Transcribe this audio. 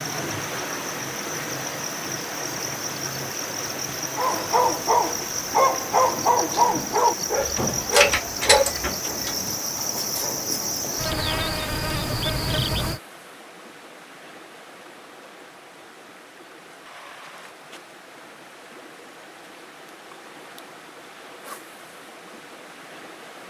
(no speech)